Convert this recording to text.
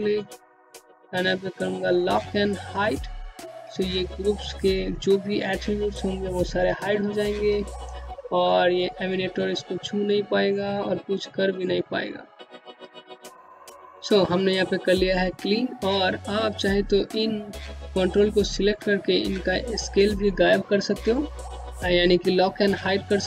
And यहाँ पे करूँगा लॉक एंड हाइड। सो ये ग्रुप्स के जो भी एट्रीब्यूट्स होंगे वो सारे हाइड हो जाएंगे और ये एमिनेटर इसको छू नहीं पाएगा और कुछ कर भी नहीं पाएगा। सो हमने यहाँ पे कर लिया है क्लीन। और आप चाहे तो इन कंट्रोल को सिलेक्ट करके इनका स्केल भी गायब कर सकते हो, यानी कि लॉक एंड हाइड कर